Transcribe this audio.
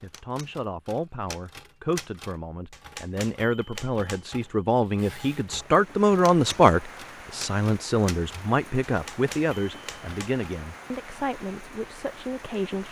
If Tom shut off all power, coasted for a moment, and then ere the propeller had ceased revolving, if he could start the motor on the spark, the silent cylinders might pick up with the others and begin again. And excitement which such an occasion